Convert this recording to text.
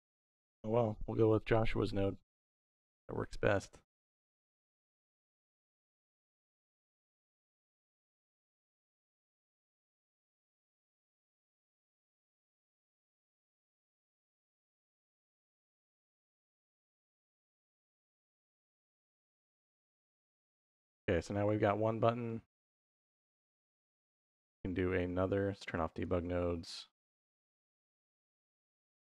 Oh well, we'll go with Joshua's node. That works best. Okay, so now we've got one button. We can do another. Let's turn off debug nodes.